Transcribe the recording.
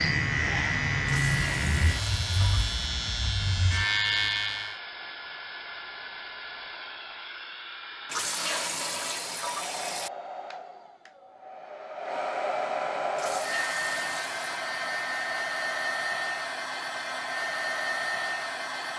(no speech)